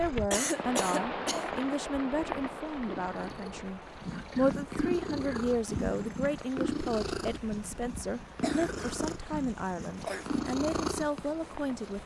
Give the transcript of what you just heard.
There were, and are, Englishmen better informed about our country. More than 300 years ago, the great English poet Edmund Spenser lived for some time in Ireland, and made himself well acquainted with